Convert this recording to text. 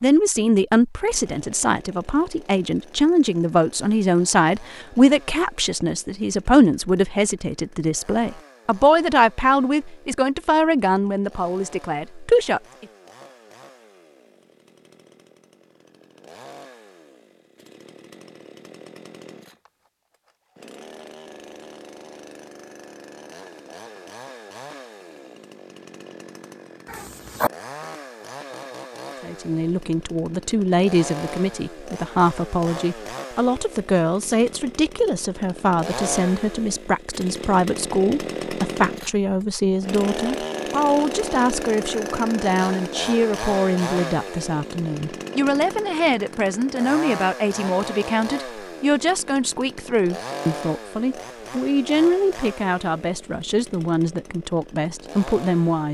Then we've seen the unprecedented sight of a party agent challenging the votes on his own side with a captiousness that his opponents would have hesitated to display. A boy that I've palled with is going to fire a gun when the poll is declared. 2 shots. Looking toward the 2 ladies of the committee with a half apology. A lot of the girls say it's ridiculous of her father to send her to Miss Braxton's private school, a factory overseer's daughter. Oh, just ask her if she'll come down and cheer a poor invalid up this afternoon. You're 11 ahead at present and only about 80 more to be counted. You're just going to squeak through. And thoughtfully, we generally pick out our best rushers, the ones that can talk best, and put them wide.